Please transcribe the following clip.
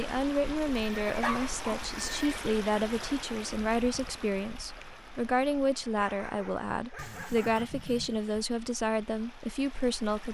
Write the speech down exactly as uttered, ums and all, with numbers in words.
The unwritten remainder of my sketch is chiefly that of a teacher's and writer's experience, regarding which latter, I will add, for the gratification of those who have desired them, a few personal